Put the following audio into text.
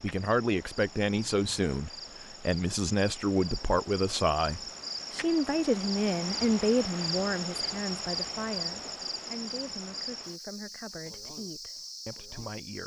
We can hardly expect Annie so soon, and Mrs. Nestor would depart with a sigh. She invited him in and bade him warm his hands by the fire, and gave him a cookie from her cupboard to eat. To my ear.